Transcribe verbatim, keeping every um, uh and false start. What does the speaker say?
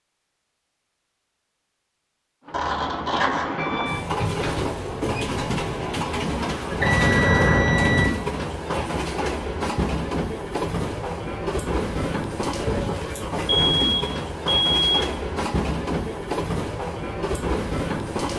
(no speech)